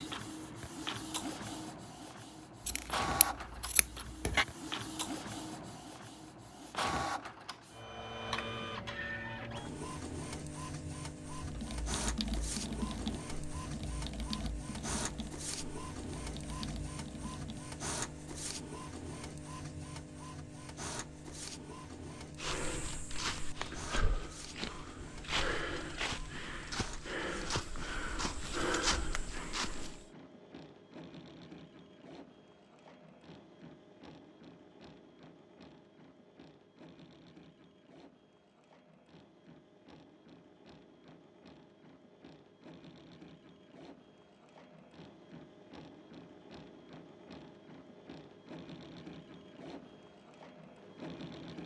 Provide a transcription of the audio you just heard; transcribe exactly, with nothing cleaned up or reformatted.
(no speech)